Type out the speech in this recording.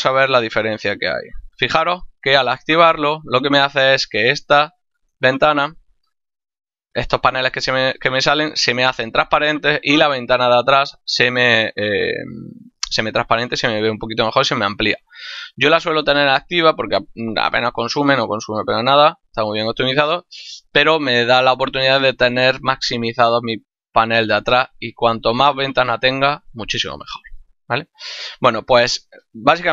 a ver la diferencia que hay. Fijaros que al activarlo lo que me hace es que esta ventana, estos paneles que me salen, se me hacen transparentes y la ventana de atrás se me transparente, se me ve un poquito mejor, se me amplía. Yo la suelo tener activa porque apenas consume, no consume apenas nada, está muy bien optimizado, pero me da la oportunidad de tener maximizado mi panel de atrás y cuanto más ventana tenga, muchísimo mejor, ¿vale? Bueno, pues básicamente